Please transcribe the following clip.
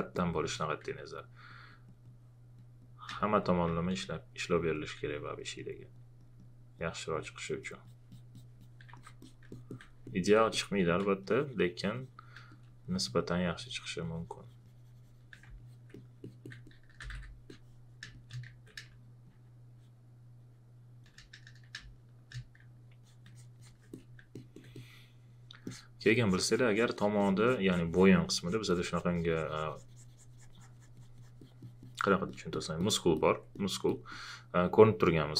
qayerdan bo'lishiga qat'iy nazar hamma tomonlama ishlov berilishi kerak bu beshiklarga yaxshiroq chiqishi uchun. Ideal chiqmaydi albatta, lekin nisbatan yaxshi chiqishi mumkin. Keyin bilsanglar, agar tomonda, ya'ni bo'yin qismida bizda shunaqangi qanaqa tushuntirsam, muskul bor, muskul ko'rinib turgan